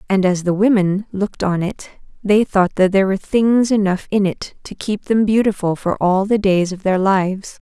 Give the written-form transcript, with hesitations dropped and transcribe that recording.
and as the women looked on it, they thought that there were things enough in it to keep them beautiful for all the days of their lives.